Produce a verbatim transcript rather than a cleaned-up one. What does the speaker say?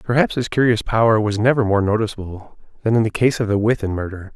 Perhaps his curious power was never more noticeable than in the case of the Withan murder.